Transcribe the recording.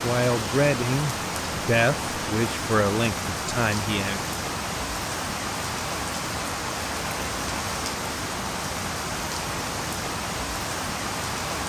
while dreading death, which for a length of time he had.